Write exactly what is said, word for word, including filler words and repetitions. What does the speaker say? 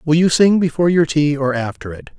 Will you sing before your tea or after it?